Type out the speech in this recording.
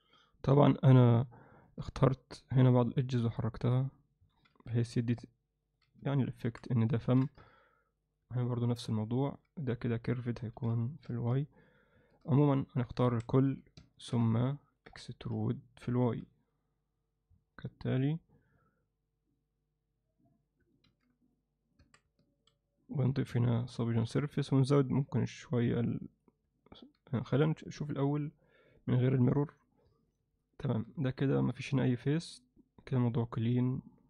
طبعا انا اخترت هنا بعض الإدجز وحركتها بحيث يدي يعني الإفكت ان ده فم. هنا برضو نفس الموضوع، ده كده كيرفد هيكون في الواي. عموما هنختار الكل ثم اكسترود في الواي كالتالي، ونضيف هنا سبجن سيرفيس ونزود ممكن شوية خلينا نشوف الأول من غير الميرور. تمام، ده كده مفيش هنا أي فيس، كده الموضوع كلين